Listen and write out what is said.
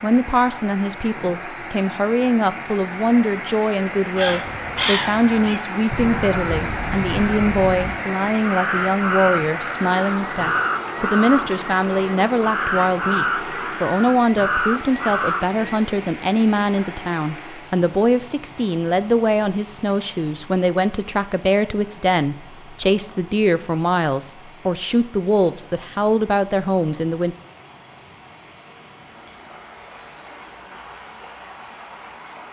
When the parson and his people came hurrying up, full of wonder, joy, and goodwill, they found Eunice weeping bitterly, and the Indian boy lying like a young warrior, smiling at death. But the minister's family never lacked wild meat, for Onawandah proved himself a better hunter than any man in the town, and the boy of 16 led the way on his snowshoes when they went to track a bear to its den, chase the deer for miles, or shoot the wolves that howled about their homes in the winter.